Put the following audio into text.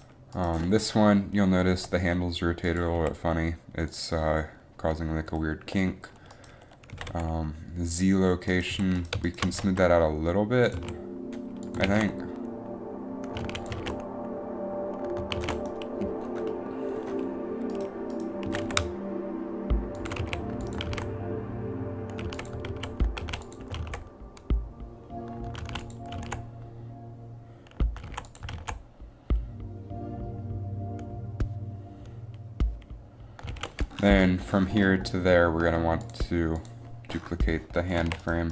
This one, you'll notice the handle's rotated a little bit funny. It's causing like a weird kink. Z location, we can smooth that out a little bit, I think. Then from here to there, we're going to want to duplicate the hand frame.